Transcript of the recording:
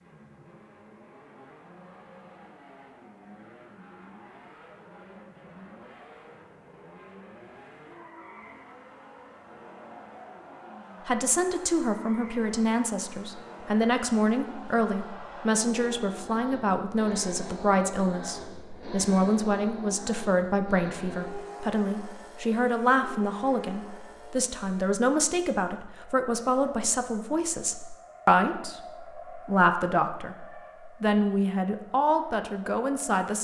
had descended to her from her Puritan ancestors, and the next morning, early, messengers were flying about with notices of the bride's illness. Miss Moreland's wedding was deferred by brain fever. Suddenly, she heard a laugh in the hall again. This time there was no mistake about it, for it was followed by several voices. "Right?" laughed the doctor. "Then we had all better go inside the